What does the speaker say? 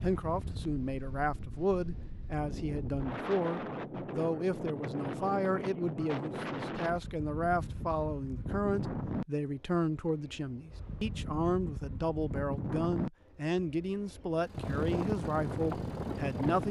Pencroft soon made a raft of wood, as he had done before, though if there was no fire, it would be a useless task, and the raft following the current, they returned toward the Chimneys, each armed with a double-barreled gun, and Gideon Spilett, carrying his rifle, had nothing